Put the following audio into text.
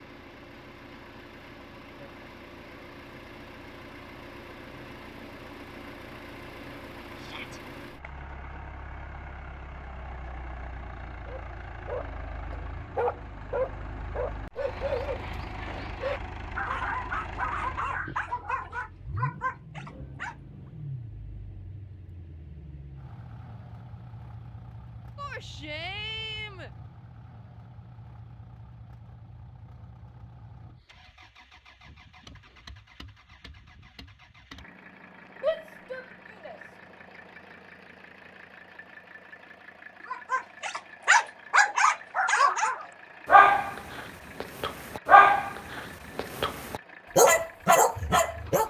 Shame! Mr. Penis!